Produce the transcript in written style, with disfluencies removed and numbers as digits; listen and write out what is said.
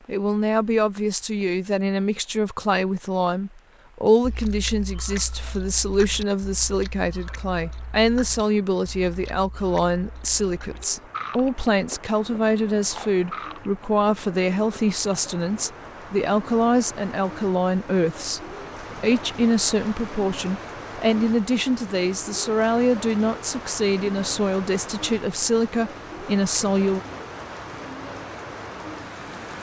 It will now be obvious to you that in a mixture of clay with lime, all the conditions exist for the solution of the silicated clay, and the solubility of the alkaline silicates. All plants cultivated as food require for their healthy sustenance the alkalis and alkaline earths, each in a certain proportion, and in addition to these, the cerealia do not succeed in a soil destitute of silica in a soluble